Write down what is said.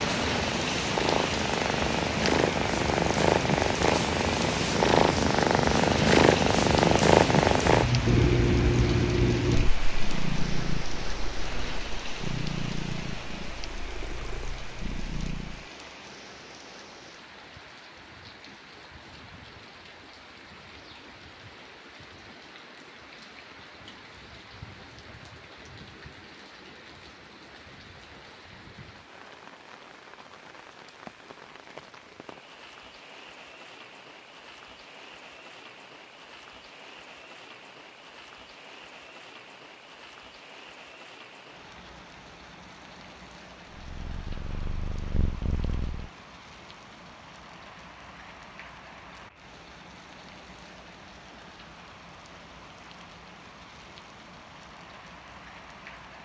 (no speech)